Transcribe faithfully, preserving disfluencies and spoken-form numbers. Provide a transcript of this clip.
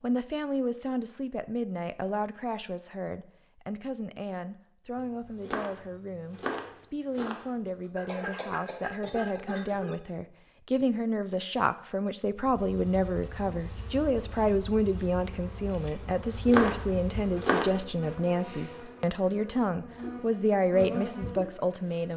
When the family was sound asleep at midnight, a loud crash was heard, and Cousin Ann, throwing open the door of her room, speedily informed everybody in the house that her bed had come down with her, giving her nerves a shock from which they probably would never recover. Julia's pride was wounded beyond concealment at this humorously intended suggestion of Nancy's. "And hold your tongue," was the irate Missus Buck's ultimatum.